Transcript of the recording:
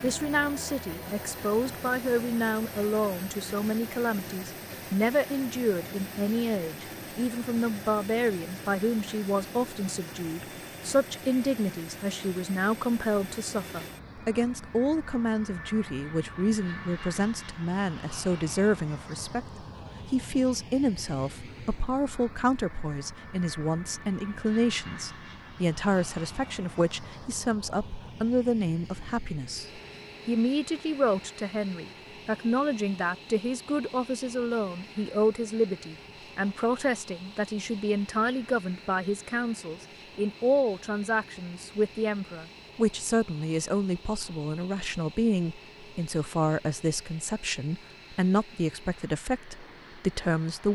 This renowned city, exposed by her renown alone to so many calamities, never endured in any age, even from the barbarians by whom she was often subdued, such indignities as she was now compelled to suffer. Against all the commands of duty which reason represents to man as so deserving of respect, he feels in himself a powerful counterpoise in his wants and inclinations, the entire satisfaction of which he sums up under the name of happiness. He immediately wrote to Henry, acknowledging that to his good offices alone he owed his liberty, and protesting that he should be entirely governed by his counsels in all transactions with the Emperor. Which certainly is only possible in a rational being, insofar as this conception, and not the expected effect, determines the